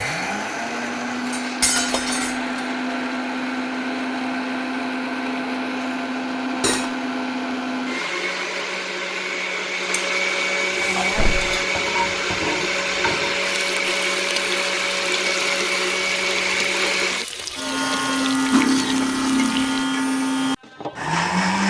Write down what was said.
(no speech)